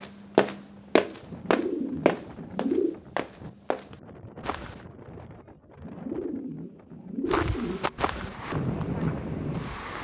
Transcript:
(no speech)